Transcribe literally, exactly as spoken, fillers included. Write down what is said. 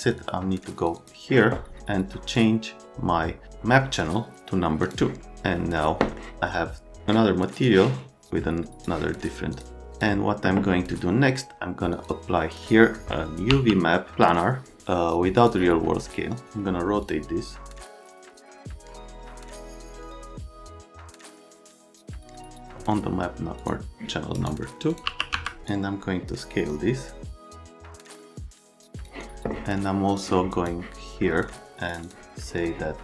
it, I'll need to go here and to change my map channel to number two. And now I have another material with an another different. And what I'm going to do next, I'm gonna apply here a U V map planar uh, without real world scale. I'm gonna rotate this. On the map or channel number two, and I'm going to scale this, and I'm also going here and say that